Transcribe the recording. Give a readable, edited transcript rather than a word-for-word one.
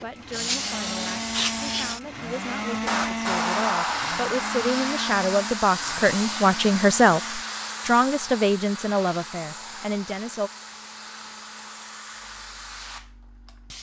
but during the final act, he found that he was not looking at the stage at all, but was sitting in the shadow of the box curtain, watching herself. Strongest of agents in a love affair, and in Dennis